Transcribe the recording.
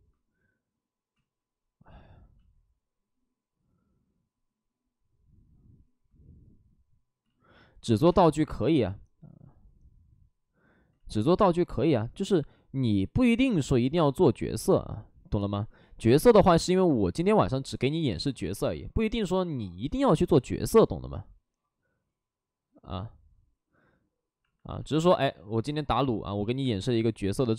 只做道具可以啊，只做道具可以啊，就是你不一定说一定要做角色啊，懂了吗？角色的话是因为我今天晚上只给你演示角色而已，不一定说你一定要去做角色，懂了吗？只是说，哎，我今天打撸啊，我给你演示一个角色的